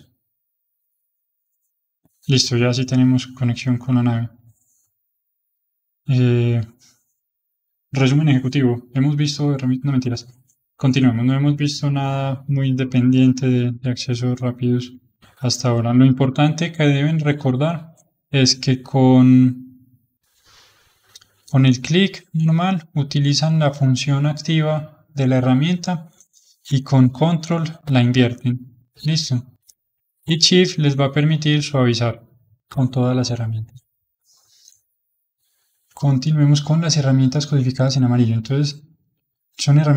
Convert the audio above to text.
Listo, ya sí tenemos conexión con la nave. Resumen ejecutivo. Hemos visto herramientas, no mentiras. Continuemos, no hemos visto nada muy independiente de accesos rápidos hasta ahora. Lo importante que deben recordar es que con el clic normal utilizan la función activa de la herramienta y con control la invierten. Listo. Y shift les va a permitir suavizar con todas las herramientas. Continuemos con las herramientas codificadas en amarillo. Entonces, son herramientas